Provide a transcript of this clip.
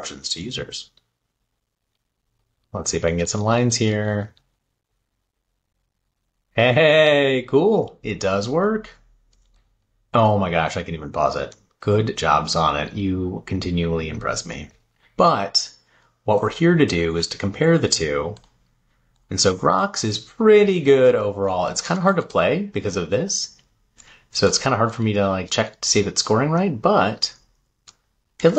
options to users. Let's see if I can get some lines here. Hey, cool. It does work. Oh my gosh, I can even pause it. Good job, Sonnet. You continually impress me. But what we're here to do is to compare the two. And so Grox is pretty good overall. It's kind of hard to play because of this. So it's kind of hard for me to check to see if it's scoring right, but